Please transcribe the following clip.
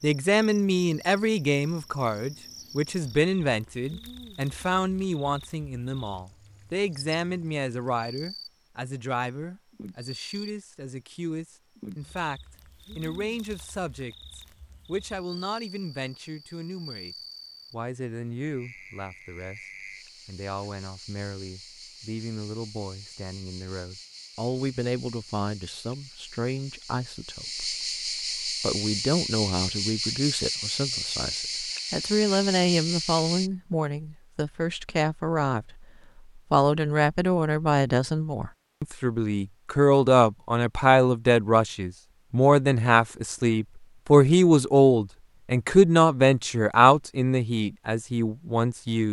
They examined me in every game of cards which has been invented, and found me wanting in them all. They examined me as a rider, as a driver, as a shootist, as a cueist, in fact, in a range of subjects which I will not even venture to enumerate. "Wiser than you," laughed the rest, and they all went off merrily, leaving the little boy standing in the road. All we've been able to find is some strange isotope, but we don't know how to reproduce it or synthesize it. At 3:11 a.m. the following morning, the first calf arrived, followed in rapid order by a dozen more. Comfortably curled up on a pile of dead rushes, more than half asleep, for he was old and could not venture out in the heat as he once used.